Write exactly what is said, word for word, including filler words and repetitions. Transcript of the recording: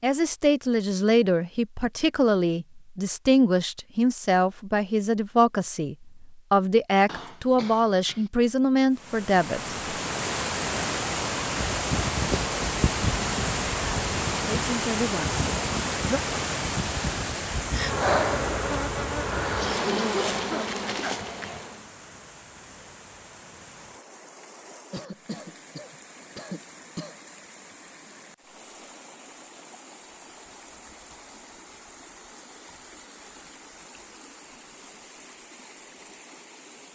As a state legislator, he particularly distinguished himself by his advocacy of the act to abolish imprisonment for debt.